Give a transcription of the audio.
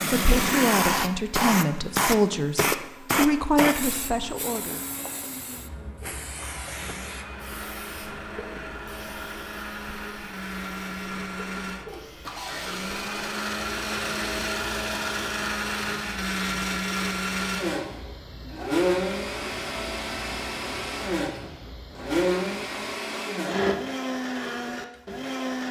the patriotic entertainment of soldiers who required her special orders.